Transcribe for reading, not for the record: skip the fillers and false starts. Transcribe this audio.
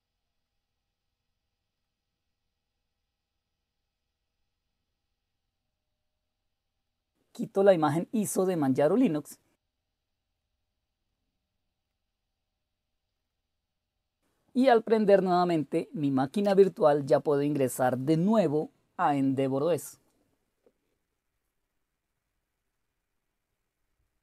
Quito la imagen ISO de Manjaro Linux. Y al prender nuevamente mi máquina virtual ya puedo ingresar de nuevo a EndeavorOS.